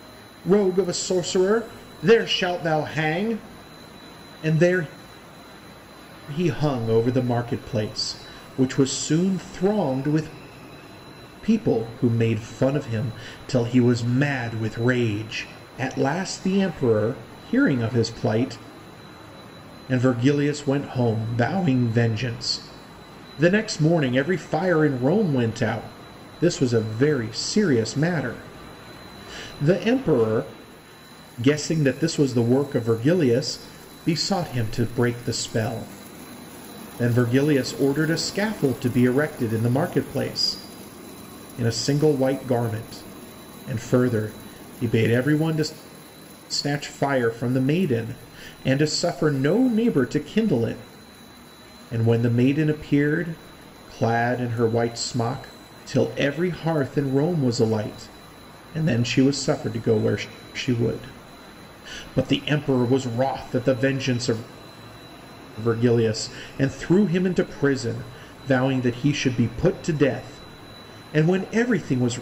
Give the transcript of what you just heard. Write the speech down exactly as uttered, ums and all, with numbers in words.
rogue of a sorcerer, there shalt thou hang. And there he hung over the marketplace, which was soon thronged with people who made fun of him till he was mad with rage. At last the emperor, hearing of his plight, and Virgilius went home, vowing vengeance. The next morning every fire in Rome went out. This was a very serious matter. The emperor, guessing that this was the work of Virgilius, besought him to break the spell. Then Virgilius ordered a scaffold to be erected in the marketplace, in a single white garment, and further, he bade everyone to snatch fire from the maiden, and to suffer no neighbor to kindle it. And when the maiden appeared, clad in her white smock, till every hearth in Rome was alight, and then she was suffered to go where she would. But the emperor was wroth at the vengeance of Virgilius, and threw him into prison, vowing that he should be put to death. And when everything was